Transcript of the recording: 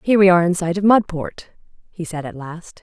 "Here we are inside of Mudport," he said at last.